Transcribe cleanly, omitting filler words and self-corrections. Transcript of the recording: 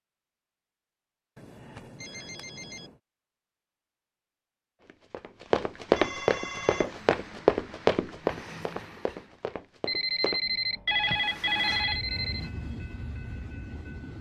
(no speech)